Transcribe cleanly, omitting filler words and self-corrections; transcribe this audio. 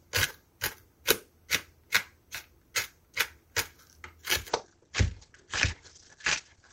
(no speech)